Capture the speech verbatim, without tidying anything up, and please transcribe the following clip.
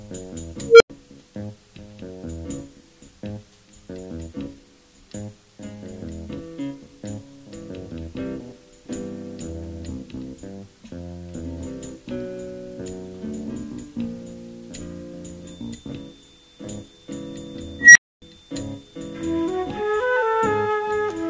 (no speech)